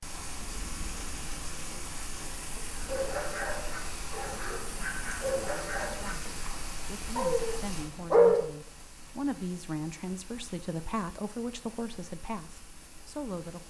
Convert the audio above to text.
with limbs extending horizontally. One of these ran transversely to the path over which the horses had passed, so low that a